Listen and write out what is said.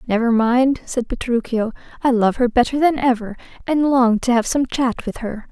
"Never mind," said Petruchio. "I love her better than ever, and long to have some chat with her.